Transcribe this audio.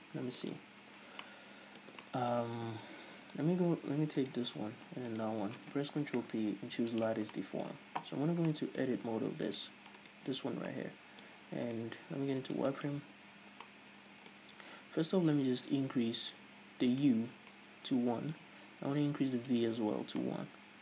Let me see. Let me take this one and then that one. Press Ctrl P and choose lattice deform. So I'm gonna go into edit mode of this one right here, and let me get into wireframe. First off, let me just increase the U to 1. I want to increase the V as well to 1.